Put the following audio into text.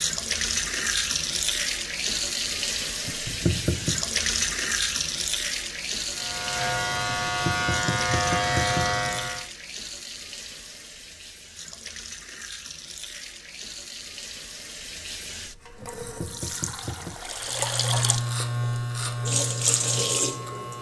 (no speech)